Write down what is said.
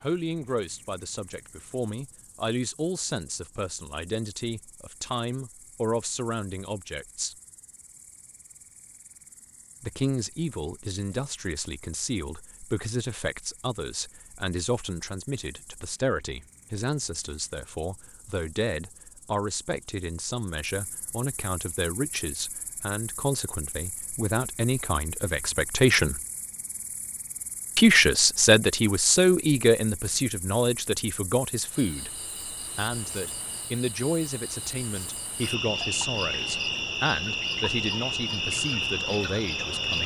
Wholly engrossed by the subject before me, I lose all sense of personal identity, of time, or of surrounding objects. The king's evil is industriously concealed because it affects others, and is often transmitted to posterity. His ancestors, therefore, though dead, are respected in some measure on account of their riches, and consequently without any kind of expectation. Fuchsius said that he was so eager in the pursuit of knowledge that he forgot his food, and that in the joys of its attainment he forgot his sorrows, and that he did not even perceive that old age was coming.